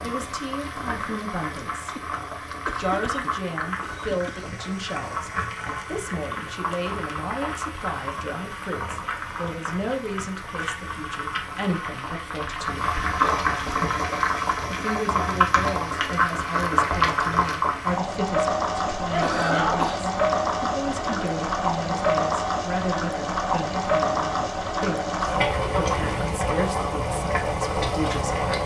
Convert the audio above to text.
It was tea and coffee in abundance. Jars of jam filled the kitchen shelves. This morning she laid in a moderate supply of dried fruits. There was no reason to face the future anything but fortitude. The fingers of little girls, it has always appeared to me, are the fittest to find on the weeks. Boys can do it in those days rather little than if they were big. But that can scarcely be the same as prodigious.